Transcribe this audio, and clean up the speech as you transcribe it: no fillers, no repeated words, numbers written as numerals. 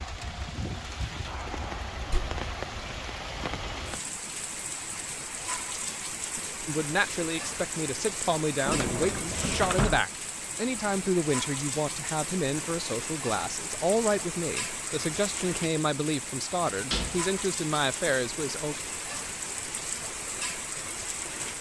Would naturally expect me to sit calmly down and wait for a shot in the back. Anytime through the winter you want to have him in for a social glass, it's all right with me. The suggestion came, I believe, from Stoddard, whose interest in my affairs was